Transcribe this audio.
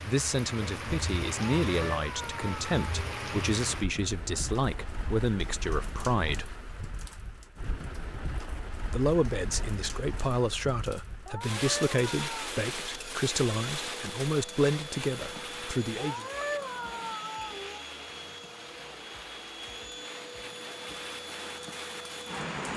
This sentiment of pity is nearly allied to contempt, which is a species of dislike with a mixture of pride. The lower beds in this great pile of strata have been dislocated, baked, crystallized, and almost blended together through the ages.